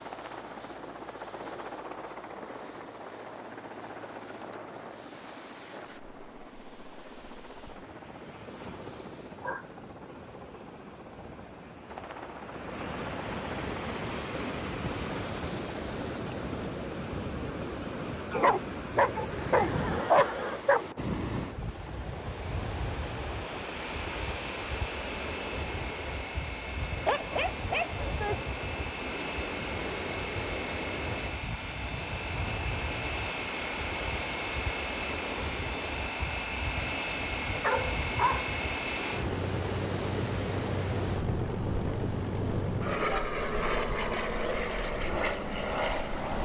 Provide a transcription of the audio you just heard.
(no speech)